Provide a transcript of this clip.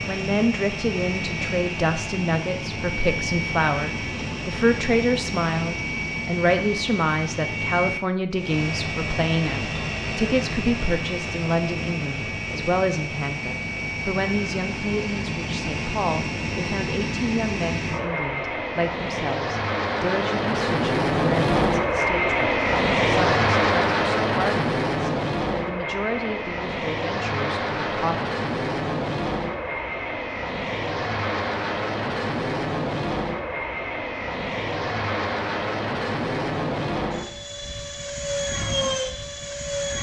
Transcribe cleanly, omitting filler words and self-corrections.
When men drifted in to trade dust and nuggets for picks and flour, the fur traders smiled and rightly surmised that the California diggings were playing out. Tickets could be purchased in London, England, as well as in Canada, for when these young Canadians reached St. Paul, they found 18 young men from England, like themselves, diligently switching from their heads at the stage right. The majority of the youthful adventurers were poverty.